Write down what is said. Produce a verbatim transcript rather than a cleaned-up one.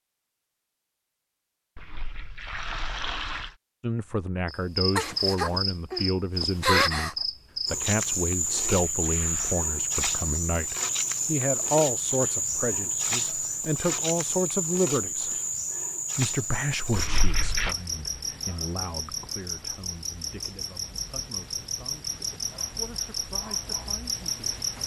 For the knacker dozed forlorn in the field of his imprisonment. The cats waited stealthily in corners for the coming night. He had all sorts of prejudices, and took all sorts of liberties. Mister Bashwood, she exclaimed, in loud, clear tones indicative of utmost astonishment. What a surprise to find you here!